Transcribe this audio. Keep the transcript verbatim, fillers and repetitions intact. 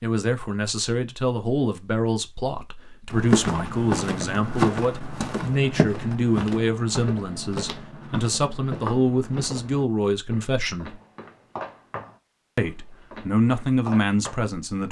It was therefore necessary to tell the whole of Beryl's plot, to produce Michael as an example of what nature can do in the way of resemblances, and to supplement the whole with Missus Gilroy's confession. eight. Know nothing of the man's presence in the